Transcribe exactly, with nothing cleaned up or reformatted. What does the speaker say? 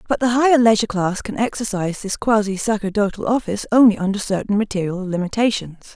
But the higher leisure class can exercise this quasi-sacerdotal office only under certain material limitations.